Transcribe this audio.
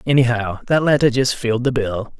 Anyhow, that letter just filled the bill.